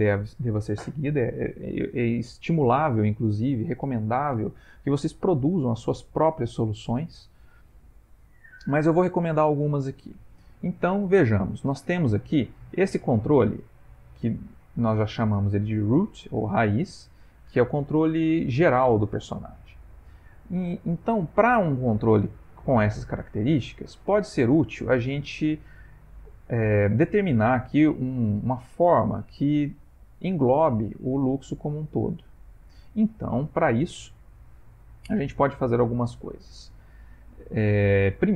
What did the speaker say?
deva ser seguida, é estimulável, inclusive, recomendável que vocês produzam as suas próprias soluções, mas eu vou recomendar algumas aqui. Então, vejamos, nós temos aqui esse controle, que nós já chamamos ele de root, ou raiz, que é o controle geral do personagem. Então, para um controle com essas características, pode ser útil a gente determinar aqui uma forma que englobe o Luxo como um todo. Então, para isso, a gente pode fazer algumas coisas.